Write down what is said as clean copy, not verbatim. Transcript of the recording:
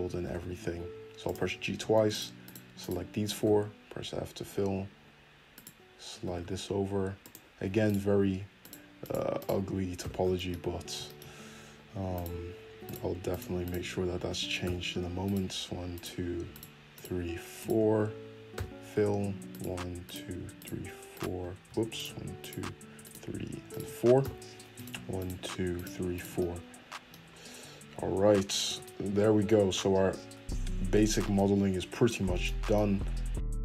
and everything. So I'll press G twice, select these 4, press F to fill, slide this over. Again, very ugly topology, but I'll definitely make sure that that's changed in a moment. 1, 2, 3, 4, fill, 1, 2, 3, 4, whoops, 1, 2, 3, and 4, 1, 2, 3, 4. All right, there we go. So our basic modeling is pretty much done.